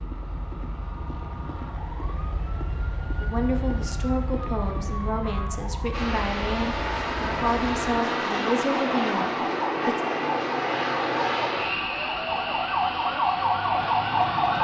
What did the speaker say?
The wonderful historical poems and romances written by a man who called himself the Wizard of the North. It's